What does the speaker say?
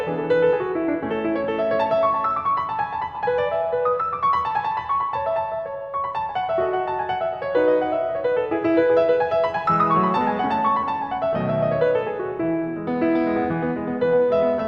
(no speech)